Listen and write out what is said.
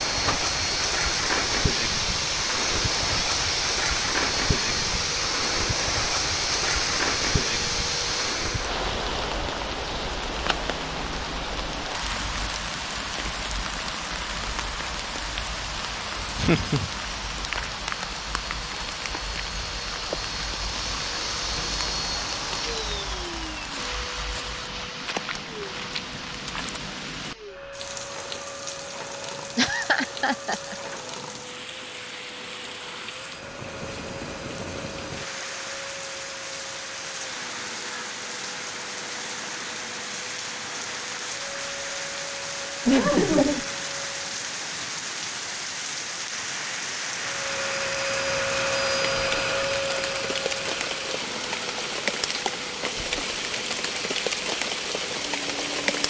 (no speech)